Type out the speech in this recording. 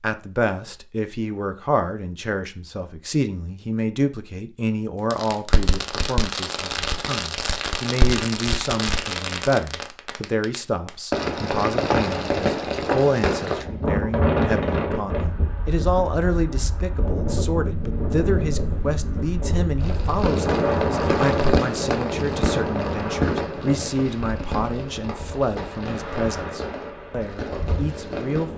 At the best, if he work hard and cherish himself exceedingly, he may duplicate any or all previous performances of his time. He may even do some of them better. But there he stops, and draws a plan of his whole ancestry bearing heavily upon him. It is all utterly despicable and sordid, but thither his quest leads him, and he follows the quest. I put my signature to certain adventures, received my pottage, and fled from his presence. Eats real